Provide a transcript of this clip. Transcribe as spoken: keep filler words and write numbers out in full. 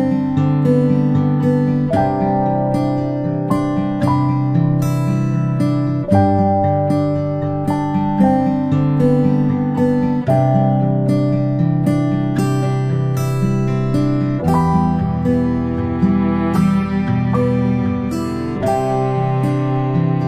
(no speech)